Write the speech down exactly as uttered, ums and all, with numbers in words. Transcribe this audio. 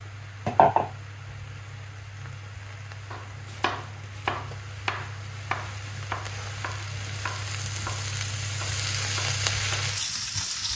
(no speech)